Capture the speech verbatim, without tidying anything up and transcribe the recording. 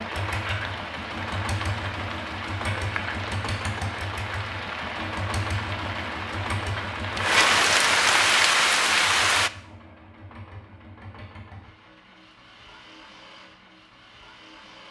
(no speech)